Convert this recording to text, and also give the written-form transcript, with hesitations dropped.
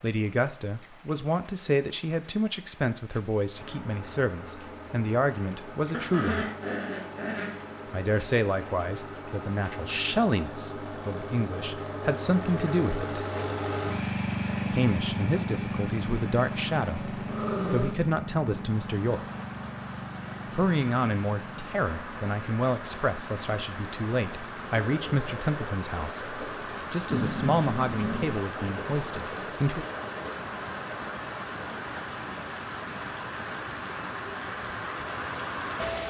Lady Augusta was wont to say that she had too much expense with her boys to keep many servants, and the argument was a true one. I dare say, likewise, that the natural shelliness of the English had something to do with it. Hamish and his difficulties were the dark shadow, though he could not tell this to Mr. York. Hurrying on in more terror than I can well express lest I should be too late, I reached Mr. Templeton's house, just as a small mahogany table was being hoisted into it.